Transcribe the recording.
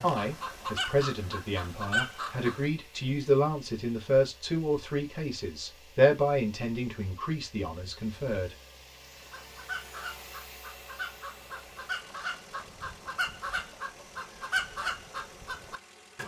I, as President of the Empire, had agreed to use the lancet in the first 2 or 3 cases, thereby intending to increase the honours conferred.